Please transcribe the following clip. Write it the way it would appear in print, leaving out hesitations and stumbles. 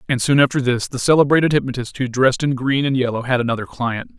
And soon after this, the celebrated hypnotist who dressed in green and yellow had another client.